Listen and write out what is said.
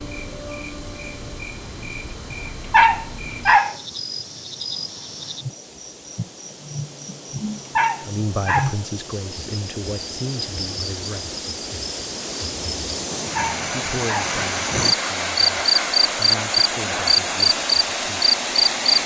running by the Prince's Grace into what seemed to be but a wreck. He tore himself hastily away, fighting with the kids at his wits' end.